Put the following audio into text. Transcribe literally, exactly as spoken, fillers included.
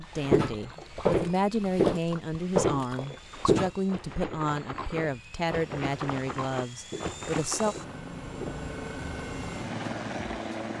Dandy, with imaginary cane under his arm, struggling to put on a pair of tattered imaginary gloves, with a self